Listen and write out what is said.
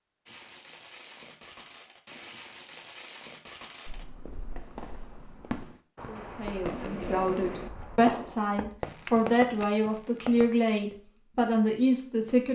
Pale and clouded. West side, for that way was the clear glade, but on the east the thicket